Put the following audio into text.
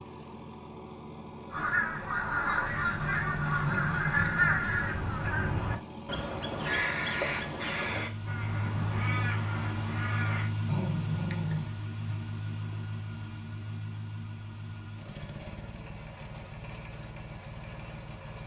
(no speech)